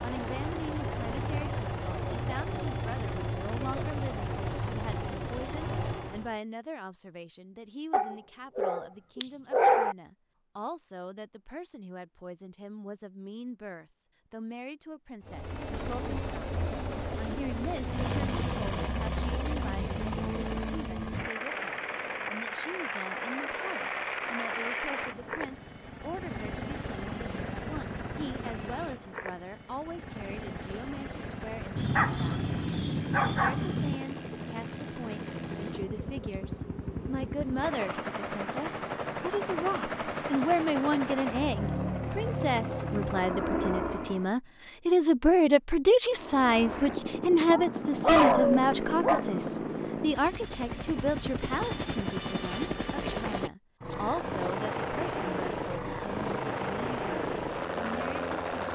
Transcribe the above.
On examining the planetary crystal, he found that his brother was no longer living, he had been poisoned, and by another observation that he was in the capital of the kingdom of China. Also that the person who had poisoned him was of mean birth, though married to a princess, the sultan's daughter. On hearing this, the princess told us how she had invited Princess Fatuma to stay with her, and that she was now in the palace, and at the request of the prince, ordered her to be summoned to her at once. He, as well as his brother, always carried a geomantic square instrument about. He compared the sand, cast the points, and drew the figures. "My good mother," said the princess, "what is a rock, and where may one get an egg?" "Princess," replied the pretended Fatima, "it is a bird of prodigious size which inhabits the summit of Mount Caucasus. The architects who built your palace came to them of China. Also that the person who had poisoned him was of mean birth, and married to a princess